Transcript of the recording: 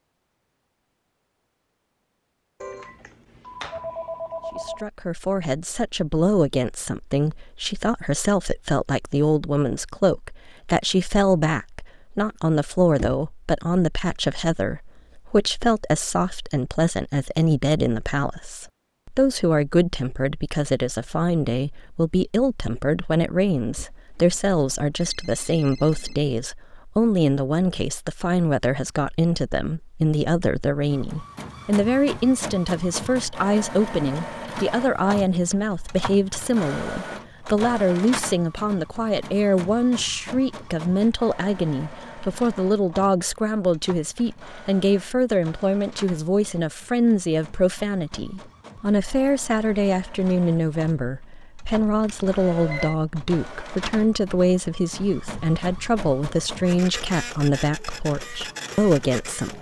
She struck her forehead such a blow against something, she thought herself it felt like the old woman's cloak, that she fell back, not on the floor though, but on the patch of heather, which felt as soft and pleasant as any bed in the palace. Those who are good-tempered because it is a fine day will be ill-tempered when it rains. Their selves are just the same both days, only in the one case the fine weather has got into them, in the other the rainy. In the very instant of his first eye's opening, the other eye and his mouth behaved similarly, the latter loosing upon the quiet air one shriek of mental agony, before the little dog scrambled to his feet and gave further employment to his voice in a frenzy of profanity. On a fair Saturday afternoon in November, Penrod's little old dog, Duke, returned to the ways of his youth and had trouble with a strange cat on the back porch. Blow against something.